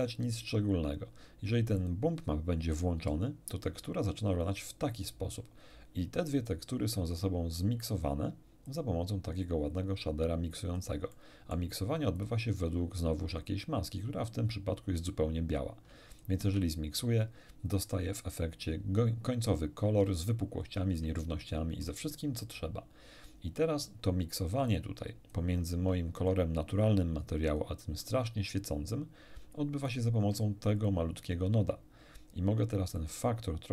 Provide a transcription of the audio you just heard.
nic szczególnego. Jeżeli ten bump map będzie włączony, to tekstura zaczyna wyglądać w taki sposób. I te dwie tekstury są ze sobą zmiksowane za pomocą takiego ładnego shadera miksującego. A miksowanie odbywa się według znowuż jakiejś maski, która w tym przypadku jest zupełnie biała. Więc jeżeli zmiksuję, dostaję w efekcie końcowy kolor z wypukłościami, z nierównościami i ze wszystkim, co trzeba. I teraz to miksowanie tutaj pomiędzy moim kolorem naturalnym materiału, a tym strasznie świecącym, odbywa się za pomocą tego malutkiego noda. I mogę teraz ten faktor